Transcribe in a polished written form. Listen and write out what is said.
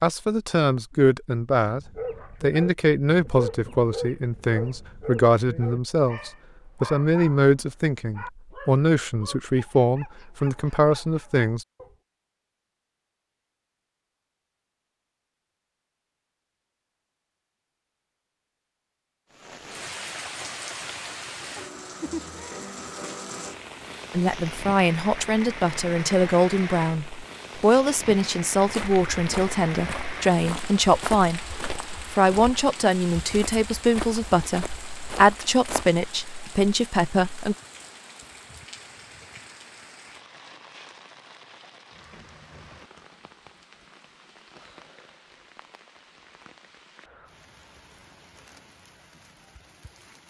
As for the terms good and bad, they indicate no positive quality in things regarded in themselves, but are merely modes of thinking, or notions which we form from the comparison of things and let them fry in hot rendered butter until a golden brown. Boil the spinach in salted water until tender, drain and chop fine. Fry 1 chopped onion in 2 tablespoonfuls of butter, add the chopped spinach, a pinch of pepper and